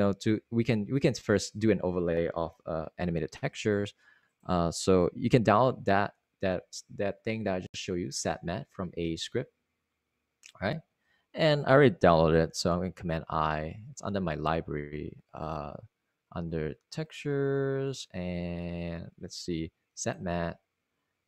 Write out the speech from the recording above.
we can first do an overlay of animated textures. So you can download that thing that I just showed you, SatMat from AEscript. All right, and I already downloaded it, so I'm going to Command I. It's under my library, under textures, and let's see, SatMat.